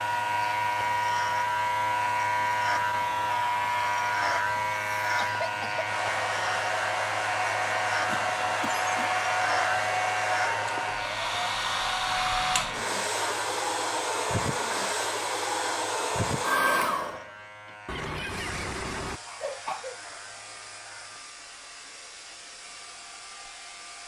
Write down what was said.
(no speech)